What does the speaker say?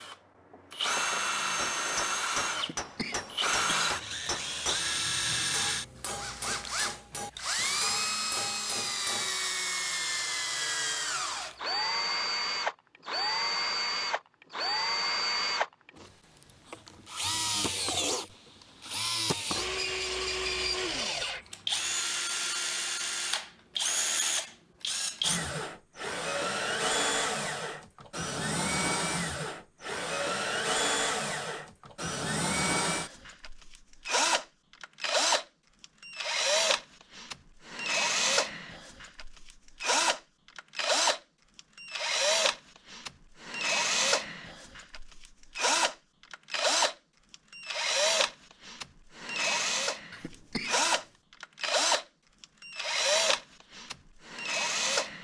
(no speech)